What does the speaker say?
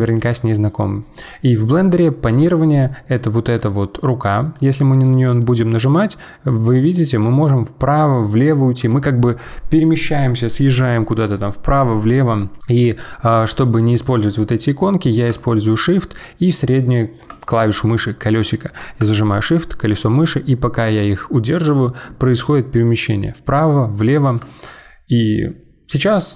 наверняка с ней знакомы. И в блендере панирование – это вот эта вот рука. Если мы на нее будем нажимать, вы видите, мы можем вправо, влево уйти. Мы как бы перемещаемся, съезжаем куда-то там вправо, влево. И чтобы не использовать вот эти иконки, я использую Shift и среднюю клавишу мыши, колесико. Я зажимаю Shift, колесо мыши, и пока я их удерживаю, происходит перемещение вправо, влево. И сейчас